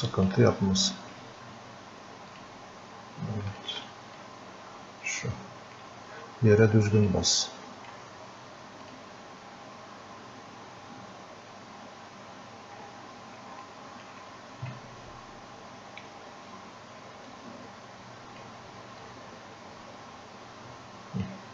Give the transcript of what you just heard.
sıkıntı yapmasın. Evet. Şu yere düzgün bas.